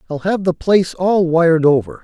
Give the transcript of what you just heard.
I'll have the place all wired over.